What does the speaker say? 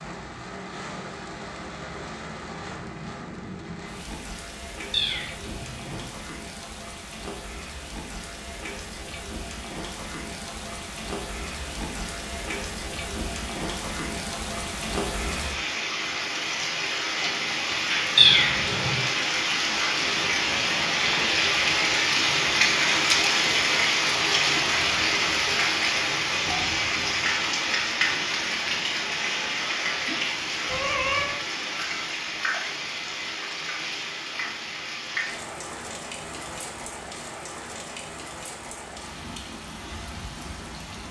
(no speech)